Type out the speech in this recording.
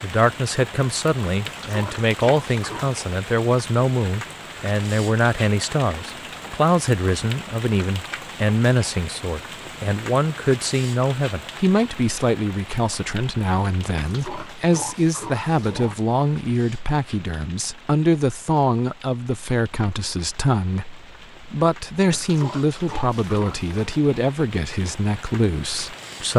The darkness had come suddenly, and to make all things consonant, there was no moon, and there were not any stars. Clouds had risen of an even and menacing sort, and one could see no heaven. He might be slightly recalcitrant now and then, as is the habit of long-eared pachyderms under the thong of the fair countess's tongue, but there seemed little probability that he would ever get his neck loose.